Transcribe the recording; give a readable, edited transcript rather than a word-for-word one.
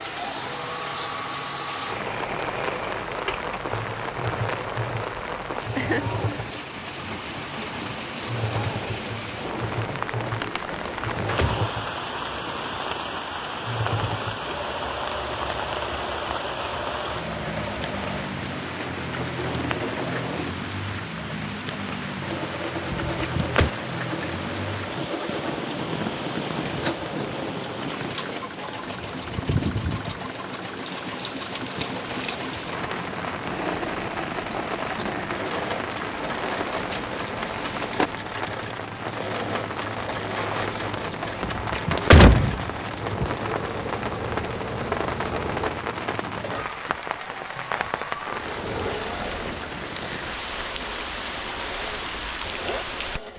(no speech)